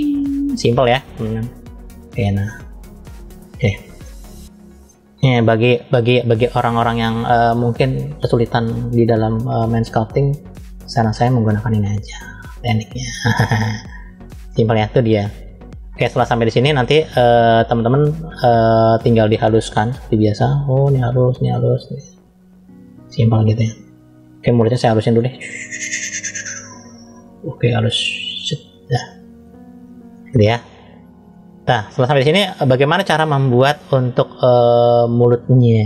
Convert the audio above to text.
Simpel ya teman-teman. Oke, nah oke. Ya, bagi orang-orang yang mungkin kesulitan di dalam main sculpting, saran saya menggunakan ini aja tekniknya. Simpel ya, itu dia. Oke, setelah sampai di sini nanti teman-teman tinggal dihaluskan seperti biasa. Oh, ini halus. Simpel gitu ya. Oke, mulutnya saya halusin dulu deh. Oke, halus. Nah, gitu ya. Nah, setelah sampai di sini, bagaimana cara membuat untuk mulutnya?